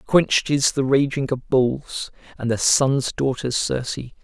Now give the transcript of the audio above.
Quenched is the raging of bulls, and the sun's daughter Circe